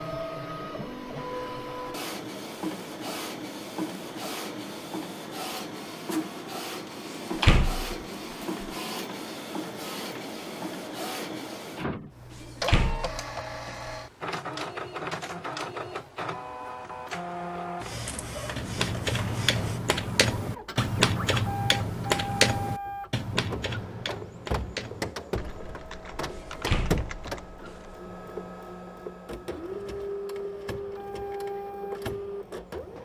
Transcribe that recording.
(no speech)